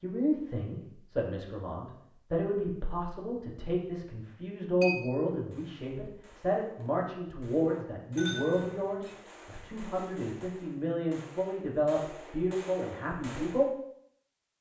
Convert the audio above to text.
"You really think," said Miss Grammont, "that it would be possible to take this confused old world and reshape it, set it marching towards that new world of yours, of 250 million fully developed, beautiful and happy people?"